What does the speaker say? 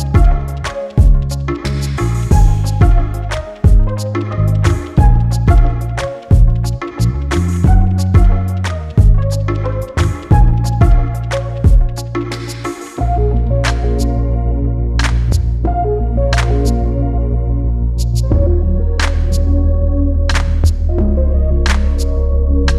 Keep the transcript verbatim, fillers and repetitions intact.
(no speech)